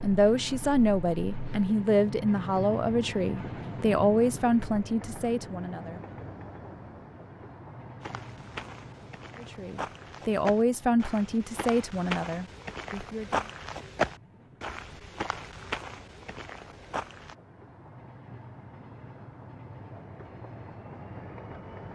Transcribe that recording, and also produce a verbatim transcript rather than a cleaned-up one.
And though she saw nobody, and he lived in the hollow of a tree, they always found plenty to say to one another. A tree. They always found plenty to say to one another. If you're